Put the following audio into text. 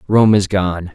Rome is gone.